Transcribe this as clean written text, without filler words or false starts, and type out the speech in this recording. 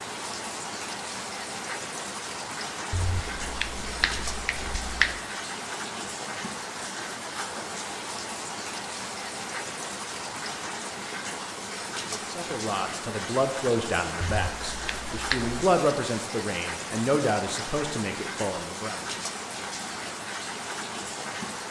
Rods until the blood flows down in their backs. The streaming blood represents the rain, and no doubt is supposed to make it fall on the ground.